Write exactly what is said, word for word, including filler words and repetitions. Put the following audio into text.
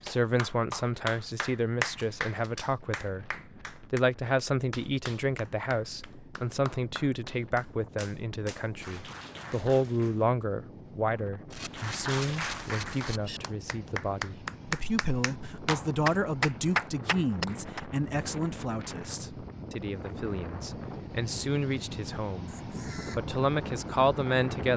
Servants want sometimes to see their mistress and have a talk with her. They like to have something to eat and drink at the house, and something too to take back with them into the country. The hole grew longer, wider, and soon was deep enough to receive the body. The pupil was the daughter of the Duke de Guines, an excellent flautist, city of the Pylians, and soon reached his home. But Telemachus called the men together